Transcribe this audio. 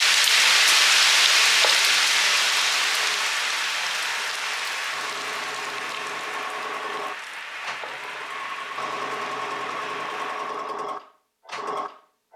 (no speech)